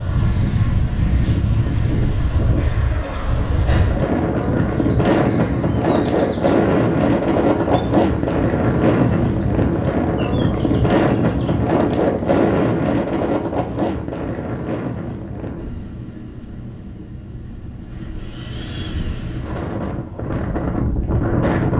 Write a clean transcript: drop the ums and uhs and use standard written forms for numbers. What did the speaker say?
(no speech)